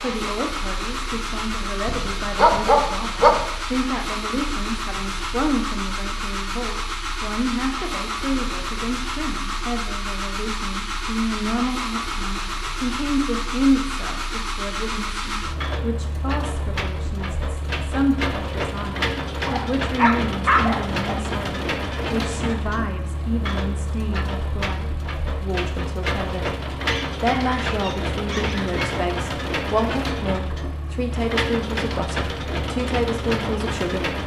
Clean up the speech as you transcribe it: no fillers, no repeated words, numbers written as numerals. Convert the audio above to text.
For the old parties who clung to heredity by the grace of God, since that revolutions having sprung from the right to revolt, one has the right to revolt against them. Every revolution, being a normal outcome, contains within itself its legitimacy, which false revolutions somehow dishonor, but which remains even uncertain, which survives even unstained with blood. Water until tender. Then mash well with 3 beaten yolks of eggs, 1 cup of milk, 3 tablespoonfuls of butter, 2 tablespoonfuls of sugar,